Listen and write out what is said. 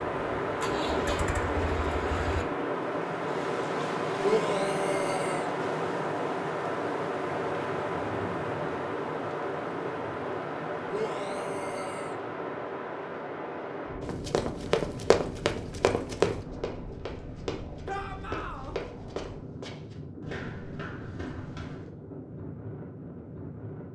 (no speech)